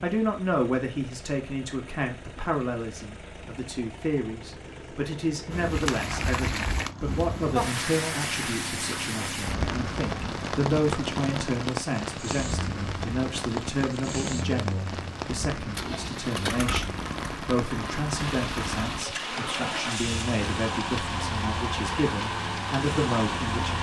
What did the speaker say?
I do not know whether he has taken into account the parallelism of the two theories, but it is nevertheless evident. But what other internal attributes of such an object can I think than those which my internal sense presents to me denotes the determinable in general, the second its determination, both in a transcendental sense, abstraction being made of every difference in that which is given, and of the mode in which it